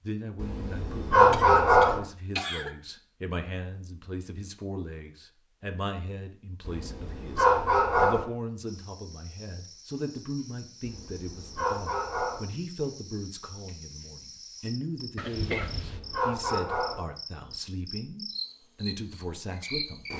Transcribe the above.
Then I went and I put my hands in place of his legs, and my hands in place of his forelegs, and my head in place of his head, and the horns on top of my head, so that the bird might think that it was the dove. When he felt the birds calling in the morning, and knew that the day was, he said, Art thou sleeping? And they took the 4 sacks with them.